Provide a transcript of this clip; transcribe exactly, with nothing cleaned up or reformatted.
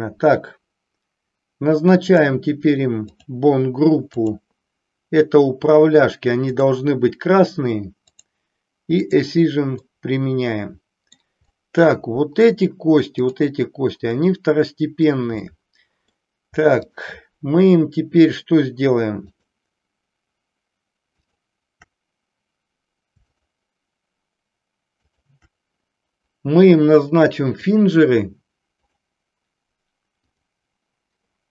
Так, назначаем теперь им бон-группу. Это управляшки, они должны быть красные. И Escision применяем. Так, вот эти кости, вот эти кости, они второстепенные. Так, мы им теперь что сделаем? Мы им назначим финджеры.